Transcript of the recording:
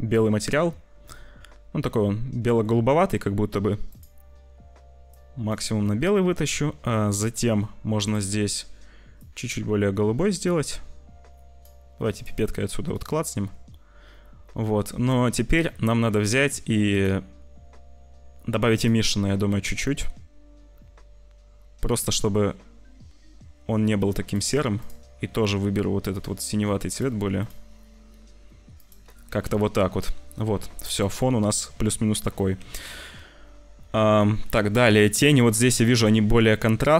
белый материал. Он такой он бело-голубоватый, как будто бы. Максимум на белый вытащу. А затем можно здесь чуть-чуть более голубой сделать. Давайте пипеткой отсюда вот клацнем. Вот. Но теперь нам надо взять и добавить emission, я думаю, чуть-чуть. Просто чтобы он не был таким серым. И тоже выберу вот этот вот синеватый цвет более. Как-то вот так вот. Вот, все, фон у нас плюс-минус такой. Так, далее, тени. Вот здесь я вижу, они более контрастные.